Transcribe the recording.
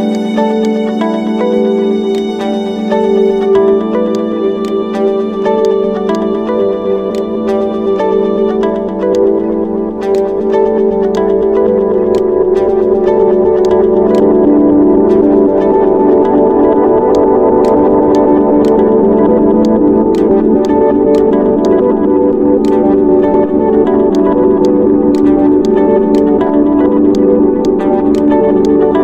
(no speech)